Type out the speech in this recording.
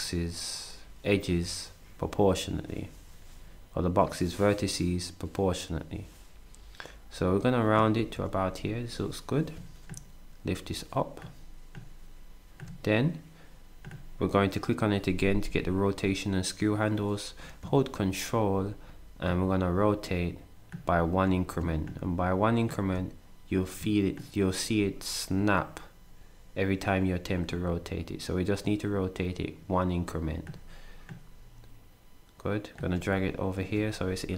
box's edges proportionately, or the box's vertices proportionately. So we're going to round it to about here. This looks good. Lift this up. Then we're going to click on it again to get the rotation and screw handles. Hold Control and we're going to rotate by 1 increment, and by 1 increment you'll see it snap every time you attempt to rotate it. So we just need to rotate it 1 increment. Good. I'm going to drag it over here so it's in